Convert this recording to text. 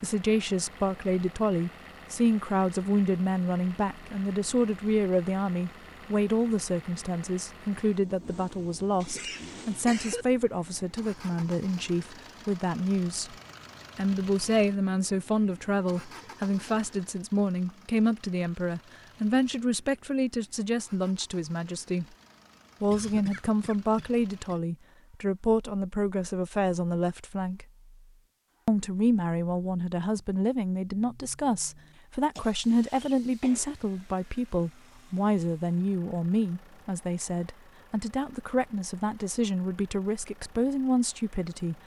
The sagacious Barclay de Tolly, seeing crowds of wounded men running back and the disordered rear of the army, weighed all the circumstances, concluded that the battle was lost, and sent his favourite officer to the commander-in-chief with that news. M. de Beausset, the man so fond of travel, having fasted since morning, came up to the Emperor, and ventured respectfully to suggest lunch to His Majesty. Walsingham had come from Barclay de Tolly to report on the progress of affairs on the left flank. To remarry while one had a husband living they did not discuss, for that question had evidently been settled by people wiser than you or me, as they said, and to doubt the correctness of that decision would be to risk exposing one's stupidity